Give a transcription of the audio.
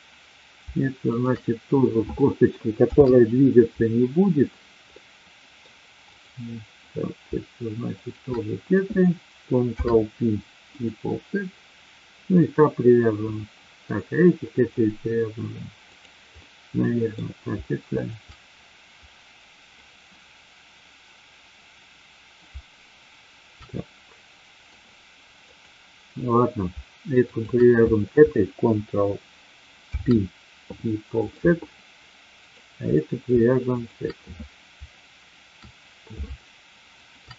Это значит тоже косточка, которая двигаться не будет. Так, это значит тоже к этой. Ctrl-P и Ctrl-C. Ну и все привязано. Так, а эти к этой привязаны. Наверное, так, это... Так. Ладно, эту привязан к этой, Ctrl-P и Ctrl-C, а это привязан к этой.